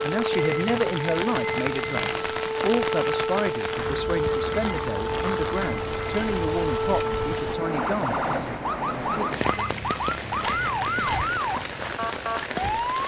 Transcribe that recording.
and as she had never in her life made a dress, 4 clever spiders were persuaded to spend the days underground, turning the wool and cotton into tiny garments.